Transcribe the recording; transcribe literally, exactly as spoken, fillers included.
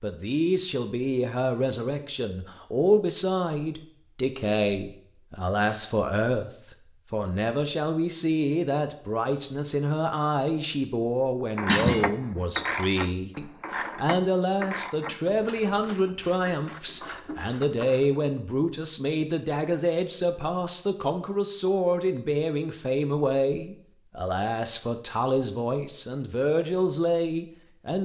but these shall be her resurrection, all beside decay. Alas for earth, for never shall we see that brightness in her eyes she bore when Rome was free. And alas, the trebly hundred triumphs, and the day when Brutus made the dagger's edge surpass the conqueror's sword in bearing fame away. Alas for Tully's voice and Virgil's lay,